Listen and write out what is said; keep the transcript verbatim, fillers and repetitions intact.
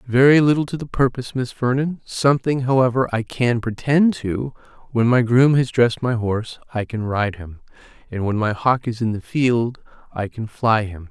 Very little to the purpose, Miss Vernon. Something, however, I can pretend to. When my groom has dressed my horse, I can ride him, and when my hawk is in the field, I can fly him.